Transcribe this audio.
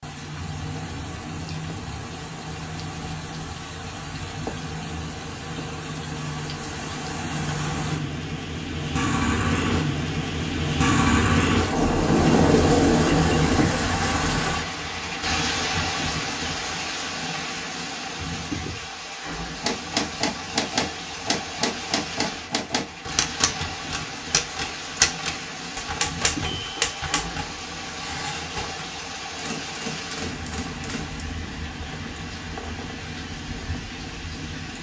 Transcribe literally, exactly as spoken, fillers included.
(no speech)